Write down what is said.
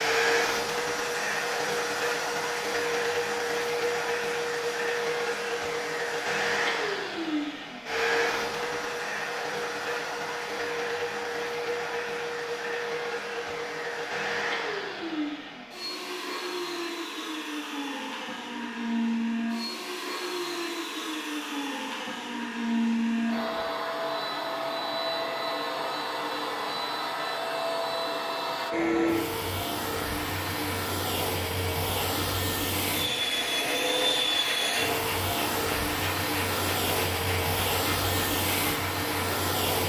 (no speech)